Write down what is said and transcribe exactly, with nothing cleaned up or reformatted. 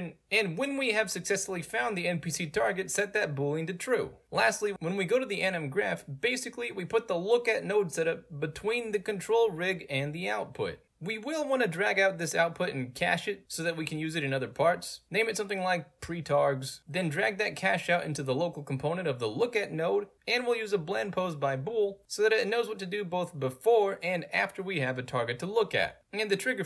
And when we have successfully found the N P C target, set that boolean to true. Lastly, when we go to the anim graph, basically we put the look at node setup between the control rig and the output. We will want to drag out this output and cache it so that we can use it in other parts. Name it something like pretargs, then drag that cache out into the local component of the lookat node, and we'll use a blend pose by bool so that it knows what to do both before and after we have a target to look at. And the trigger